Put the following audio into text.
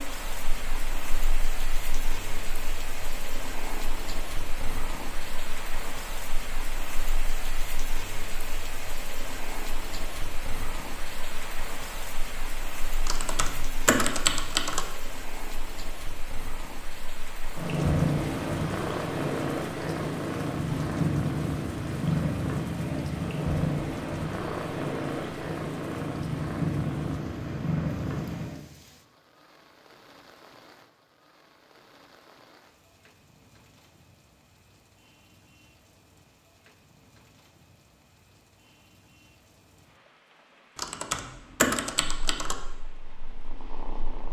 (no speech)